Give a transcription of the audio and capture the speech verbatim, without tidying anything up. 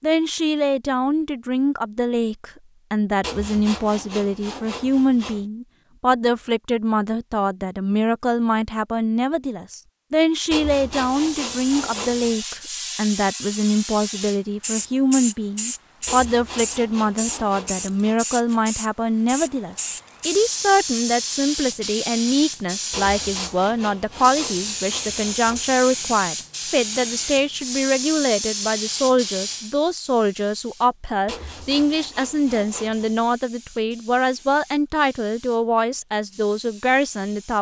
Then she lay down to drink of the lake, and that was an impossibility for a human being. But the afflicted mother thought that a miracle might happen nevertheless. Then she lay down to drink of the lake, and that was an impossibility for a human being. But the afflicted mother thought that a miracle might happen nevertheless. It is certain that simplicity and meekness, like his, were not the qualities which the conjuncture required. Fit that the state should be regulated by the soldiers. Those soldiers who upheld the English ascendancy on the north of the Tweed were as well entitled to a voice as those who garrisoned the